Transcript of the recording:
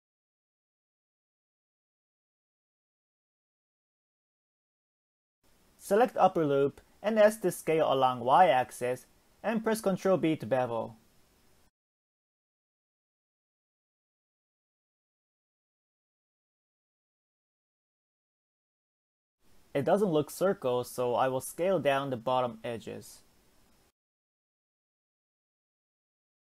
Select upper loop and S to scale along Y-axis and press Ctrl B to bevel. It doesn't look circle, so I will scale down the bottom edges.